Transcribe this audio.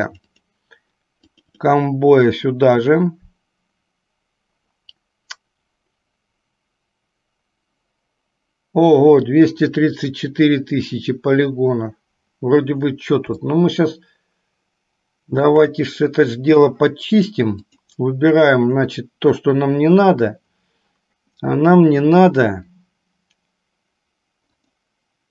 Комбоя сюда же. Ого, 234 тысячи полигонов. Вроде бы что тут? Ну мы сейчас давайте это дело подчистим. Выбираем, значит, то, что нам не надо. А нам не надо